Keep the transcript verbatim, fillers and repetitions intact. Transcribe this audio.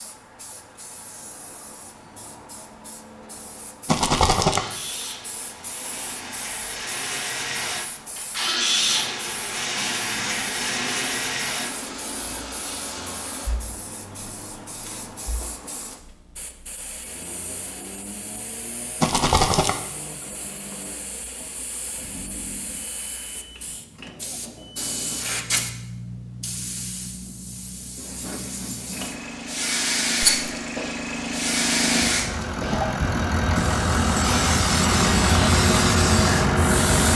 (no speech)